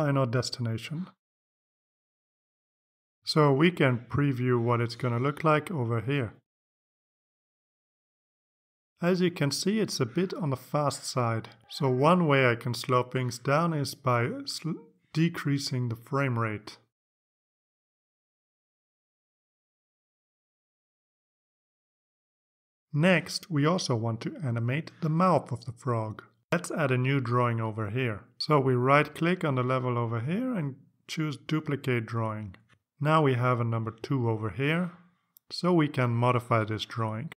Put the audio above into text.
final destination. So we can preview what it's going to look like over here. As you can see, it's a bit on the fast side. So one way I can slow things down is by decreasing the frame rate. Next, we also want to animate the mouth of the frog. Let's add a new drawing over here. So we right-click on the level over here and choose Duplicate Drawing. Now we have a number 2 over here, so we can modify this drawing.